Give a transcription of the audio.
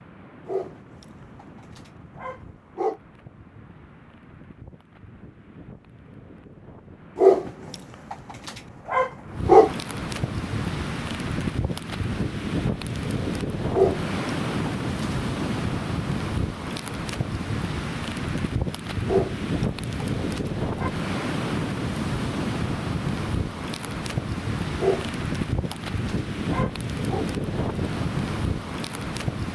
(no speech)